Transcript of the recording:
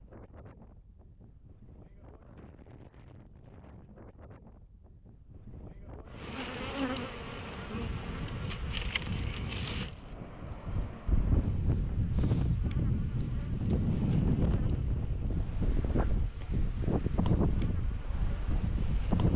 (no speech)